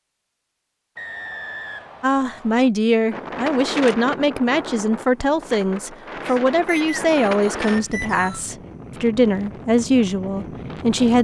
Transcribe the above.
Ah, my dear, I wish you would not make matches and foretell things, for whatever you say always comes to pass. After dinner, as usual, and she had